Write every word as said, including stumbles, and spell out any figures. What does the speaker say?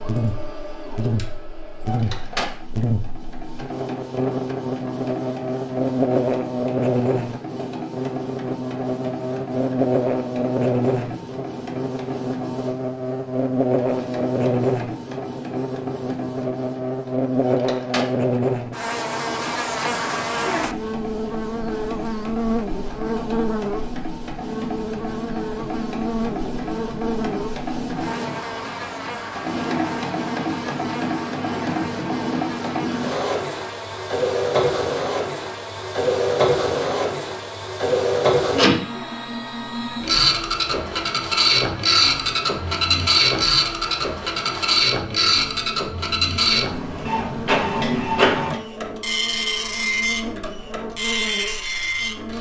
(no speech)